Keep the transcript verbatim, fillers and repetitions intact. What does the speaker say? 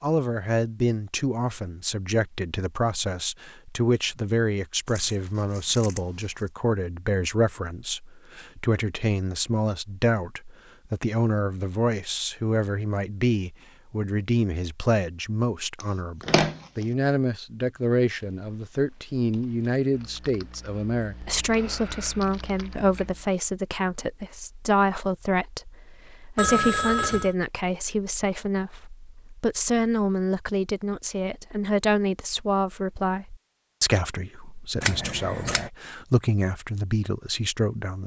Oliver had been too often subjected to the process to which the very expressive monosyllable just recorded bears reference, to entertain the smallest doubt that the owner of the voice, whoever he might be, would redeem his pledge most honorably. The unanimous declaration of the thirteen United States of America. A strange sort of smile came over the face of the Count at this direful threat, as if he fancied in that case he was safe enough. But Sir Norman luckily did not see it, and heard only the suave reply. "Ask after you," said Mister Sowerby, looking after the beadle as he strode down the